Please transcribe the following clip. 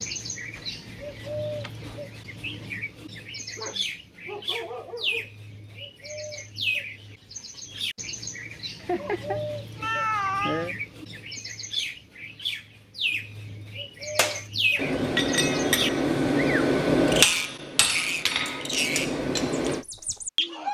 (no speech)